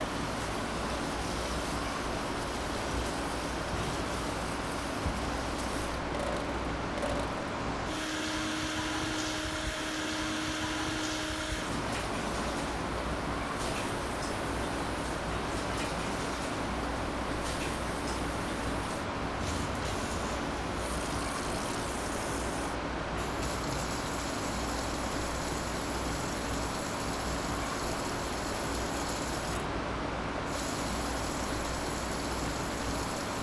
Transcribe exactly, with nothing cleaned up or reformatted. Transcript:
(no speech)